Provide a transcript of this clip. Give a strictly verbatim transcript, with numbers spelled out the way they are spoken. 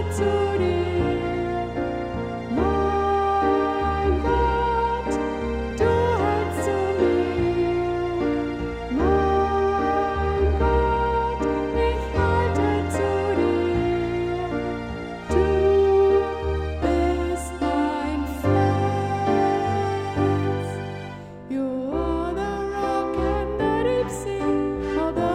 (no speech)